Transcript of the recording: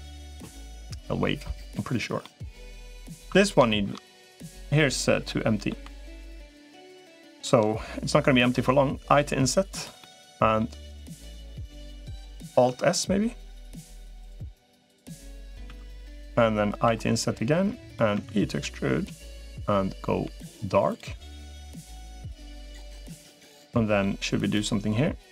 Oh wait, I'm pretty sure. This one needs... Here's set to empty. So it's not going to be empty for long. I to inset and Alt S maybe. And then I to inset again and E to extrude and go dark. And then should we do something here?